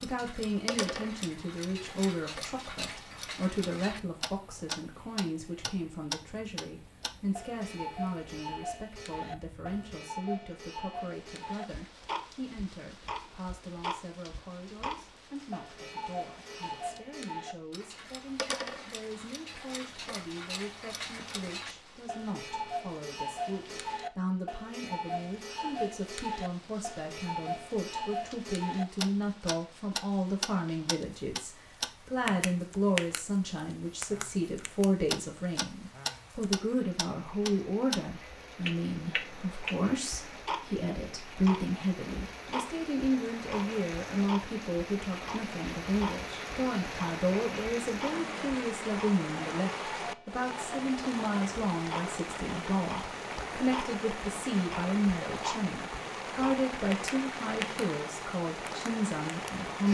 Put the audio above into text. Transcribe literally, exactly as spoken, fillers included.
without paying any attention to the rich odour of chocolate, or to the rattle of boxes and coins which came from the treasury, and scarcely acknowledging the respectful and deferential salute of the procurator brother, he entered, passed along several corridors, and knocked at the door, and experiment shows that in fact there is no polished body the reflection of which does not follow this route. Down the Pine Avenue, hundreds of people on horseback and on foot were trooping into Minato from all the farming villages, glad in the glorious sunshine which succeeded four days of rain. For the good of our holy order, I mean, of course, he added, breathing heavily. I stayed in England a year among people who talked nothing but English. Toward Kado, there is a very curious lagoon on the left, about seventeen miles long by sixteen broad, connected with the sea by a narrow channel, guarded by two high hills called Shinzan and Hon.